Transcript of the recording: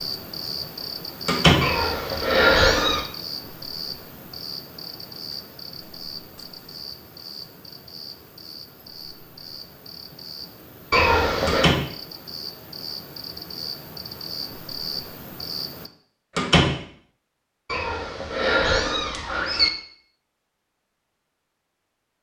(no speech)